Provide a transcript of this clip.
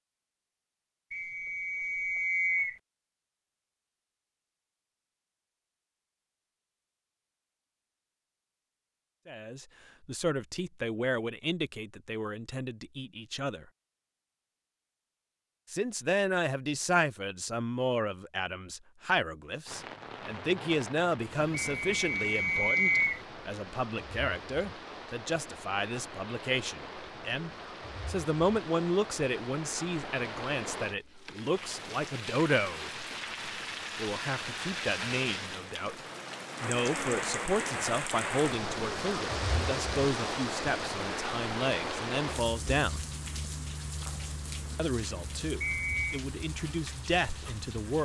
Says the sort of teeth they wear would indicate that they were intended to eat each other. Since then, I have deciphered some more of Adam's hieroglyphs, and think he has now become sufficiently important as a public character to justify this publication. M says the moment one looks at it, one sees at a glance that it looks like a dodo. It will have to keep that name, no doubt. No, for it supports itself by holding to her finger, and thus goes a few steps on its hind legs, and then falls down. Another result, too. It would introduce death into the world.